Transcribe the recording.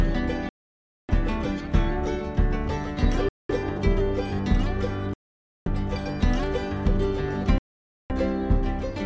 (no speech)